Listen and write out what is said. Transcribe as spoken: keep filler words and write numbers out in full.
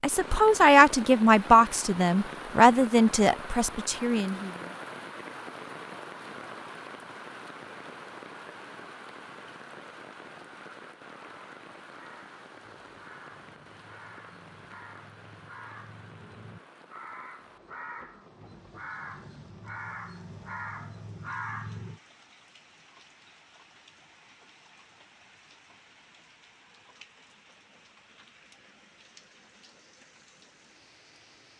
I suppose I ought to give my box to them rather than to that Presbyterian heathen.